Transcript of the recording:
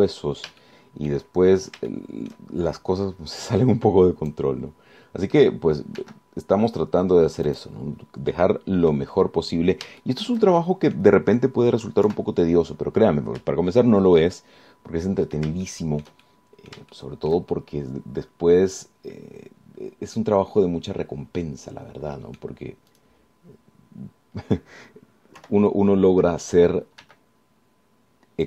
huesos y después las cosas pues, salen un poco de control, ¿no? Así que pues estamos tratando de hacer eso, ¿no? Dejar lo mejor posible. Y esto es un trabajo que de repente puede resultar un poco tedioso, pero créanme, para comenzar no lo es, porque es entretenidísimo, sobre todo porque después es un trabajo de mucha recompensa, la verdad, ¿no? Porque uno logra hacer